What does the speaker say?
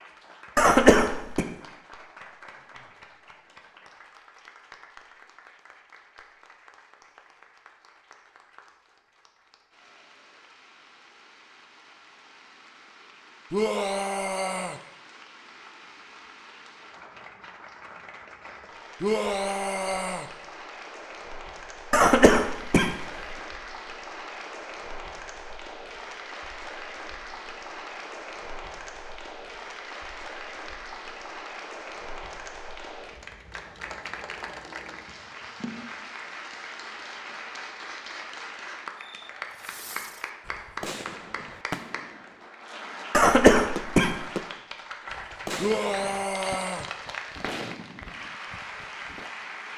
(no speech)